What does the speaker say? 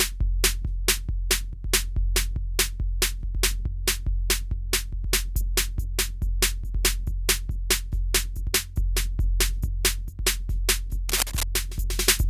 (no speech)